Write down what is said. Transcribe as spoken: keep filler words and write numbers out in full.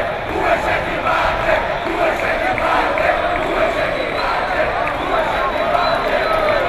(no speech)